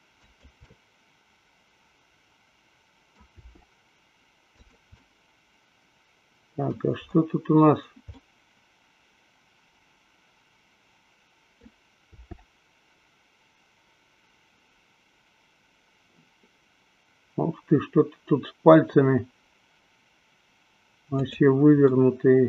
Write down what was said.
Так, а что тут у нас? Ух ты, что-то тут с пальцами вообще вывернутые.